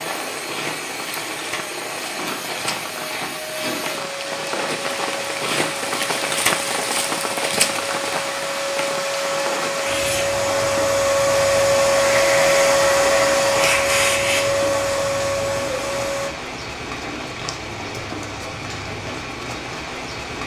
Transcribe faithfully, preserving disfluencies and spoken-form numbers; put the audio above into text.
(no speech)